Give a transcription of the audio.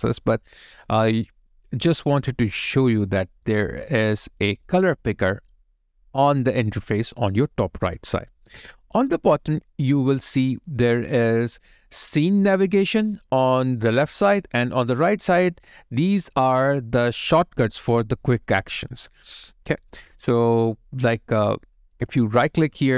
but I just wanted to show you that there is a color picker on the interface on your top right side. On the bottom, you will see there is scene navigation on the left side, and on the right side, these are the shortcuts for the quick actions. Okay, so like if you right click here,